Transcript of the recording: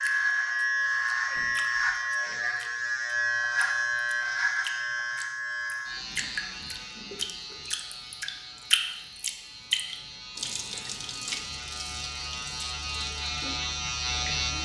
(no speech)